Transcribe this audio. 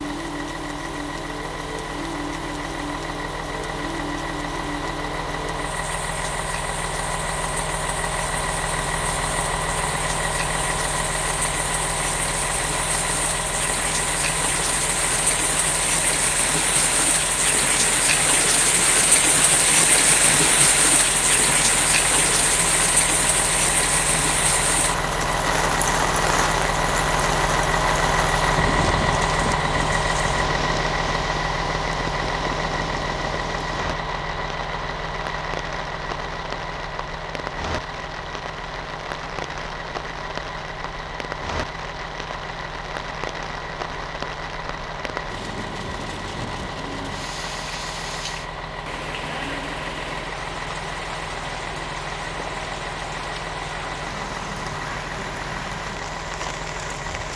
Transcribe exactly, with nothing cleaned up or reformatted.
(no speech)